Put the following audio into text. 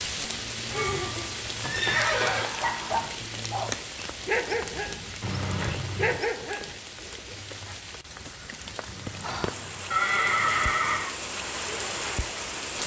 (no speech)